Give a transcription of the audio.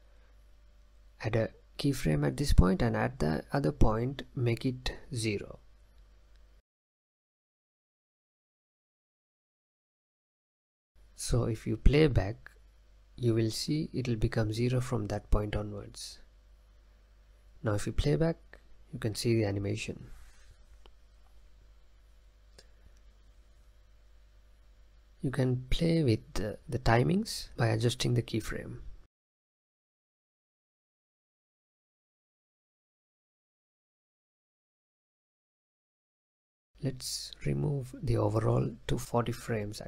Add a keyframe at this point, and at the other point make it 0. So if you play back, you will see it will become 0 from that point onwards. Now if you play back, you can see the animation. You can play with the timings by adjusting the keyframe. Let's remove the overall to 40 frames.